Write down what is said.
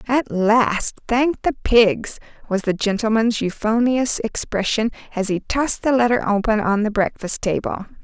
"At last, thank the pigs," was the gentleman's euphonious expression as he tossed the letter open on the breakfast table.